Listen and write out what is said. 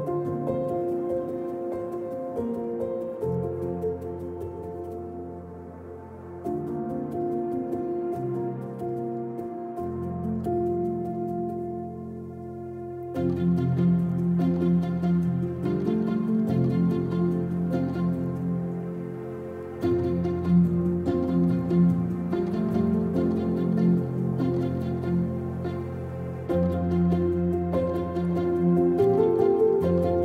(no speech)